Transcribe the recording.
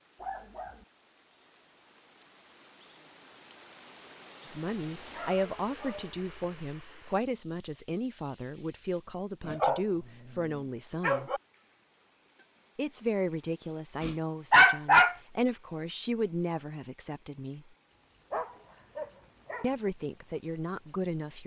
money, I have offered to do for him quite as much as any father would feel called upon to do for an only son." "It's very ridiculous, I know," said Johnny, "and of course she would never have accepted me." "Never think that you're not good enough